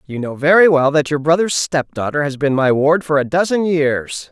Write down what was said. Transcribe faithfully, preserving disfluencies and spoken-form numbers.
You know very well that your brother's stepdaughter has been my ward for a dozen years.